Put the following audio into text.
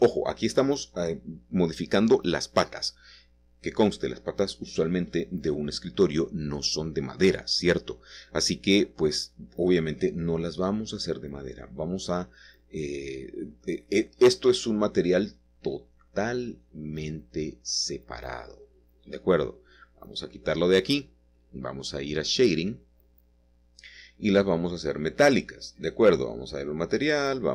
Ojo, aquí estamos modificando las patas. Que conste, las patas usualmente de un escritorio no son de madera, ¿cierto? Así que, pues, obviamente no las vamos a hacer de madera. Vamos a... esto es un material totalmente separado. ¿De acuerdo? Vamos a quitarlo de aquí. Vamos a ir a Shading. Y las vamos a hacer metálicas. ¿De acuerdo? Vamos a ver el material.